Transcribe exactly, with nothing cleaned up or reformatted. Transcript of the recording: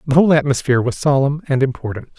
The whole atmosphere was solemn and important.